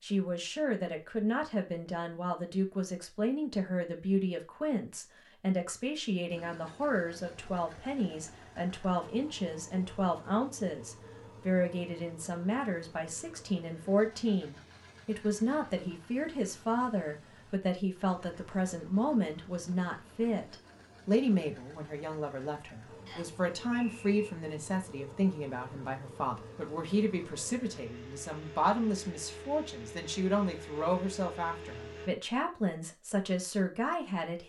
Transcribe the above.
She was sure that it could not have been done while the Duke was explaining to her the beauty of quints and expatiating on the horrors of 12 pennies and 12 inches and 12 ounces, variegated in some matters by 16 and 14. It was not that he feared his father, but that he felt that the present moment was not fit. Lady Mabel, when her young lover left her, was for a time freed from the necessity of thinking about him by her father. But were he to be precipitated into some bottomless misfortunes, then she would only throw herself after him. But chaplains, such as Sir Guy had at